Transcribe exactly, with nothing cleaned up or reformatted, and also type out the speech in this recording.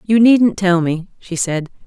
"You needn't tell me," she said.